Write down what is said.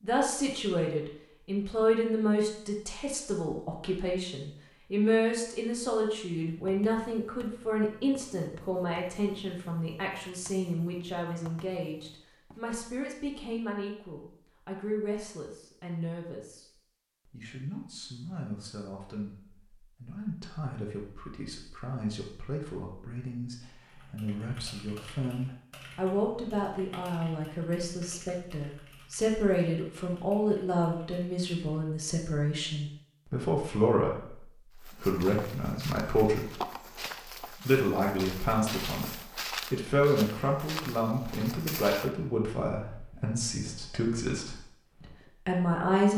thus situated, employed in the most detestable occupation, immersed in a solitude where nothing could for an instant call my attention from the actual scene in which I was engaged, my spirits became unequal. I grew restless and nervous. You should not smile so often, and I am tired of your pretty surprise, your playful upbraidings, and the raps of your firm. I walked about the aisle like a restless spectre, separated from all it loved and miserable in the separation. Before Flora could recognize my portrait, little Ugly pounced upon it. It fell in a crumpled lump into the black little wood fire and ceased to exist. And my eyes